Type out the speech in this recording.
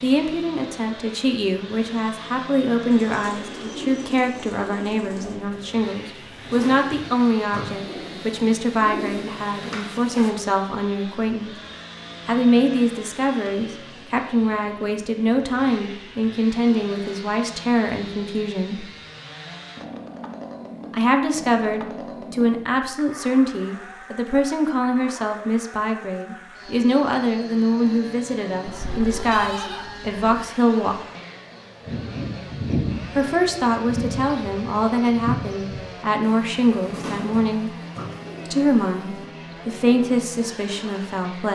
The impudent attempt to cheat you, which has happily opened your eyes to the true character of our neighbors in North Shingles, was not the only object which Mr. Bygrave had in forcing himself on your acquaintance. Having made these discoveries, Captain Wragge wasted no time in contending with his wife's terror and confusion. I have discovered, to an absolute certainty, that the person calling herself Miss Bygrave is no other than the woman who visited us, in disguise, at Vauxhall Walk. Her first thought was to tell him all that had happened at North Shingles that morning. To her mind, the faintest suspicion of foul play